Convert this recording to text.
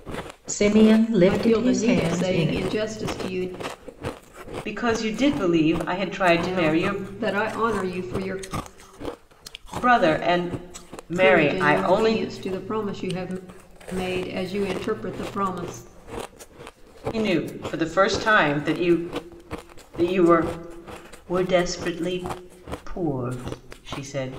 Simeon lifted his hands saying injustice to you, because you did believe I had tried to marry you. That I honor you for your brother, and Mary, I only to the promise you have made as you interpret the promise. He knew for the first time that you were desperately poor, she said.